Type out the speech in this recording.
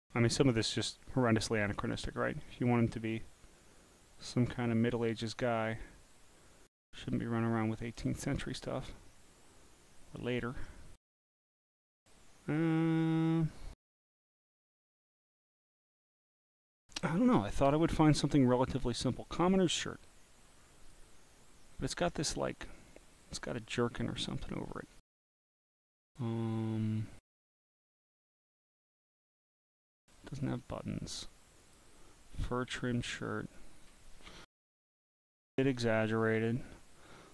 I mean, some of this is just horrendously anachronistic, right? If you want him to be some kind of Middle Ages guy, shouldn't be running around with 18th century stuff. Or later. I don't know, I thought I would find something relatively simple. Commoner's shirt. But it's got this, like, it's got a jerkin or something over it. Doesn't have buttons. Fur trimmed shirt. Bit exaggerated.